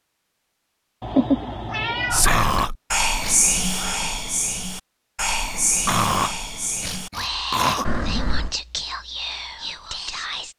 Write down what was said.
They want to kill you. You will die.